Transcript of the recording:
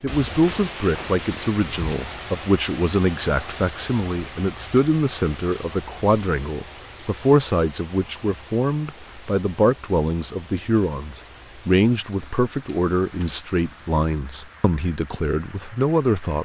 It was built of brick like its original, of which it was an exact facsimile, and it stood in the center of a quadrangle, the four sides of which were formed by the bark dwellings of the Hurons, ranged with perfect order in straight lines. He declared, with no other thought